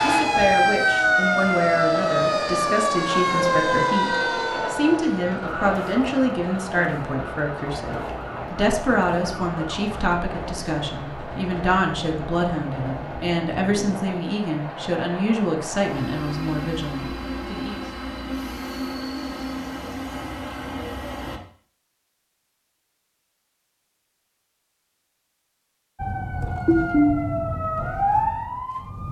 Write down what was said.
This affair which, in one way or another, disgusted Chief Inspector Heat, seemed to him a providentially given starting point for a crusade. Desperados formed the chief topic of discussion. Even Don showed the bloodhound in him, and, ever since leaving Egan, showed unusual excitement and was more vigilant.